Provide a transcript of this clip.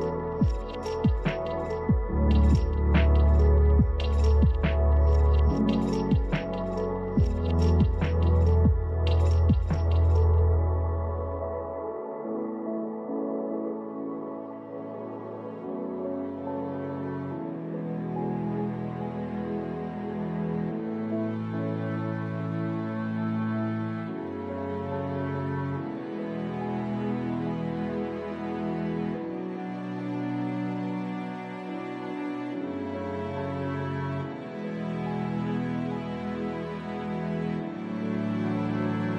(no speech)